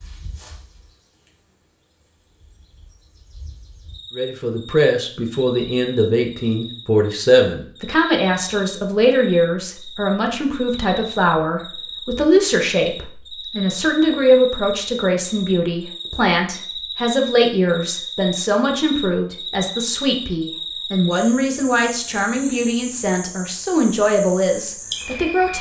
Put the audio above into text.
ready for the press before the end of 1847. The comet asters of later years are a much improved type of flower with a looser shape and a certain degree of approach to grace and beauty. The plant has of late years been so much improved as the sweet pea, and one reason why its charming beauty and scent are so enjoyable is that they grow